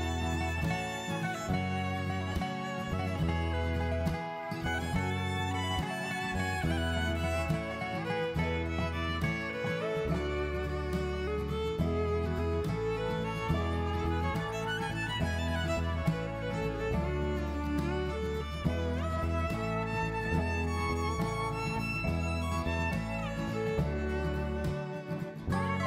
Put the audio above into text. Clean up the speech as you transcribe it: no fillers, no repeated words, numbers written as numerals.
(no speech)